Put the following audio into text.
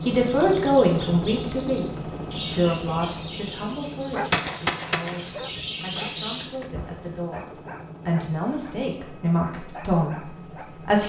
He deferred going from week to week, till at last his humble furniture was sold, and his trunks waited at the door. "And no mistake," remarked Tom, as